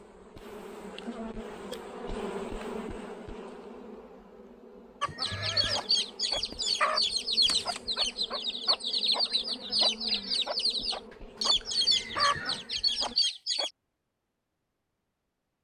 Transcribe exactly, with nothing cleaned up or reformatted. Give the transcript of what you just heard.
(no speech)